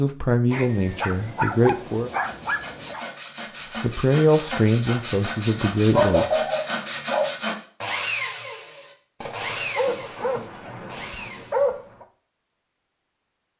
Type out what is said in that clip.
of primeval nature, the great forest, the perennial streams and sources of the Great Lakes,